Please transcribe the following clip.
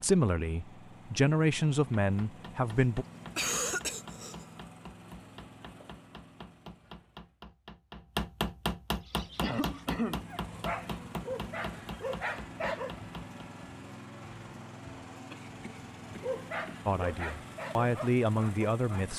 Similarly, generations of men have been odd idea. Quietly among the other myths